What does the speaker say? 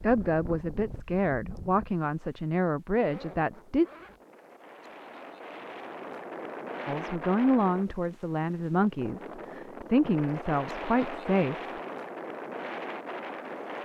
Gub-Gub was a bit scared, walking on such a narrow bridge that were going along towards the land of the monkeys, thinking themselves quite safe.